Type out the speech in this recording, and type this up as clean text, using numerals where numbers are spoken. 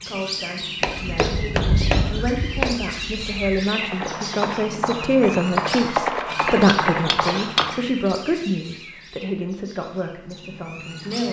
Coldstone, yes. And when she came back, Mr. Hill imagined he saw traces of tears on her cheeks, but that could not be, so she brought good news that Higgins had got work at Mr. Thornton's mill.